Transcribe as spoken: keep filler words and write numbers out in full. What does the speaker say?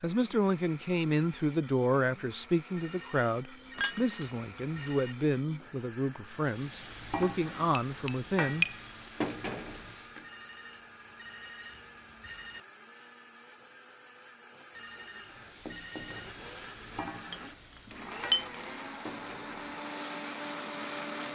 As Mister Lincoln came in through the door after speaking to the crowd, Missus Lincoln, who had been with a group of friends, looking on from within,